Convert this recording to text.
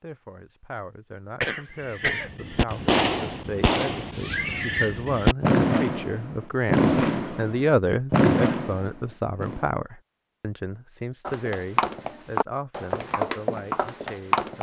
Therefore his powers are not comparable with the powers of the State legislature, because one is a creature of grant, and the other the exponent of sovereign power. This distinction seems to vary as often as the light and shade of